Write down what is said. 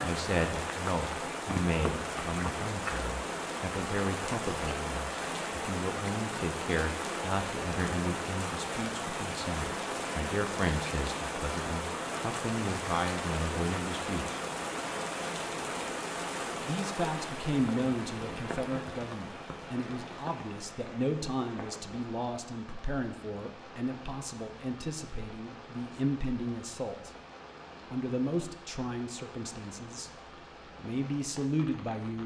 I said, no, you may from the altar have a very couple of animals if you will only take care not to enter into any disputes with the assembly. My dear friend, says he pleasantly, how can you advise me on avoiding disputes? These facts became known to the Confederate government, and it was obvious that no time was to be lost in preparing for, and if possible, anticipating the impending assault. Under the most trying circumstances, may be saluted by you